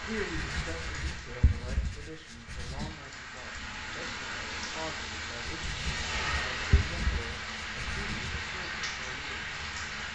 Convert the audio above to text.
Here we discuss in detail the right expedition for long nights of life, justified positive by which